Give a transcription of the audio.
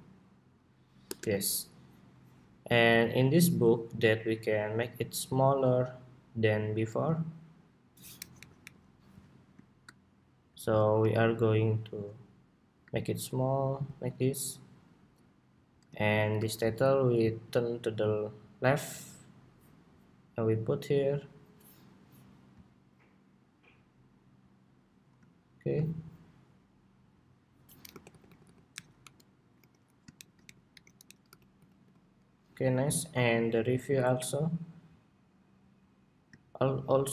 Yes, and in this book that we can make it smaller than before. So we are going to make it small like this, and this title we turn to the left and we put here. Okay, nice. And the review also